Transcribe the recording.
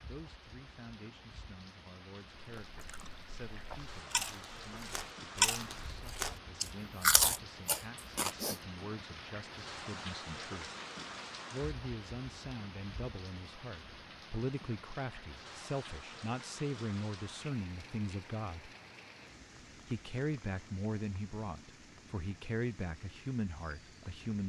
Those three foundation stones of our Lord's character settled people who surrendered to grow into suffering as he went on practicing acts and speaking words of justice, goodness, and truth. Lord, he is unsound and double in his heart, politically crafty, selfish, not savoring nor discerning the things of God. He carried back more than he brought, for he carried back a human heart, a human